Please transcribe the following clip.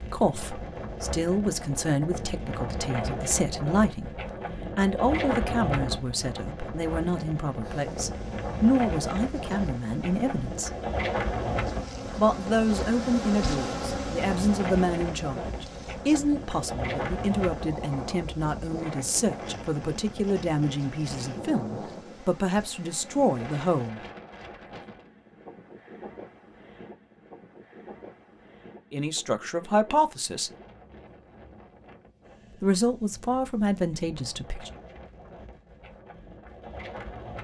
Koff still was concerned with technical details of the set and lighting, and although the cameras were set up, they were not in proper place, nor was either cameraman in evidence. But those open inner doors, the absence of the man in charge, isn't it possible that we interrupted an attempt not only to search for the particular damaging pieces of film, but perhaps to destroy the whole? Any structure of hypothesis. The result was far from advantageous to picture.